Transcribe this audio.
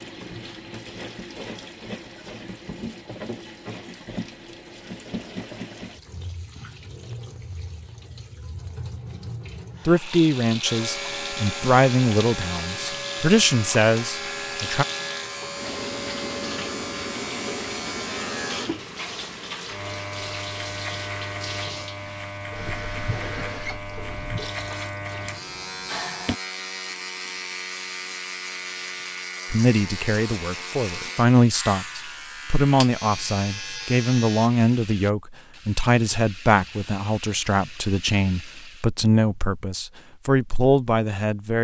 Thrifty ranches and thriving little towns. Tradition says committee to carry the work forward. Finally stopped, put him on the offside, gave him the long end of the yoke, and tied his head back with a halter strap to the chain, but to no purpose, for he pulled by the head very